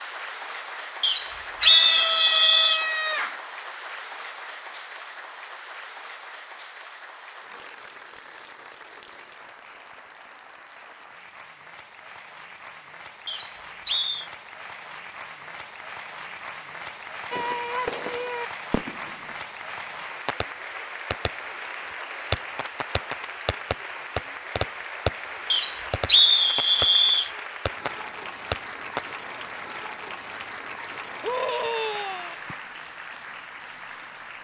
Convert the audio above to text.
(no speech)